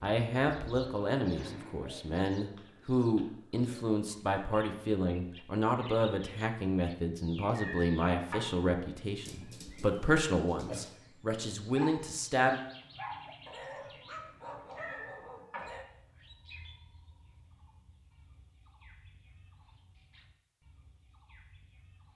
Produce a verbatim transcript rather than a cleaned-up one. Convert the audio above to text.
I have political enemies, of course, men who, influenced by party feeling, are not above attacking methods and possibly my official reputation. But personal ones, wretches willing to stab...